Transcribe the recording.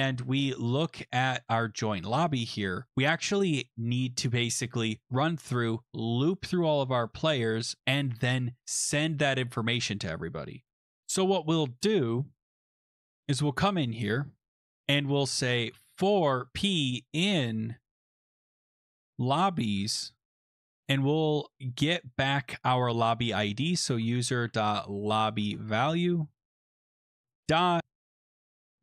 and we look at our join lobby here, we actually need to basically run through, loop through all of our players, and then send that information to everybody. So what we'll do is we'll come in here and we'll say for P in lobbies, and we'll get back our lobby ID. So user.lobbyValue